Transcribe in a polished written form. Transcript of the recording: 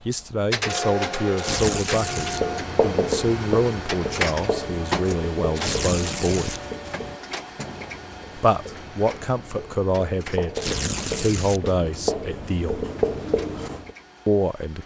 Yesterday he sold a pair of silver buckets that would soon ruin poor Charles, who was really a well-disposed boy. But what comfort could I have had 2 whole days at Deal? War and